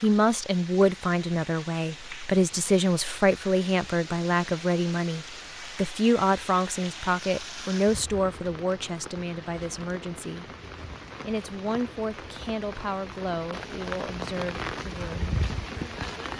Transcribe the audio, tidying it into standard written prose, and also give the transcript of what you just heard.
He must and would find another way, but his decision was frightfully hampered by lack of ready money. The few odd francs in his pocket were no store for the war chest demanded by this emergency. In its 1/4 candle-power glow, we will observe the room.